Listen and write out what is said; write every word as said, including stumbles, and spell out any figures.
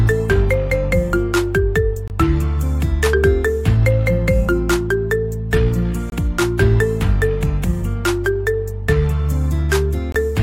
(no speech)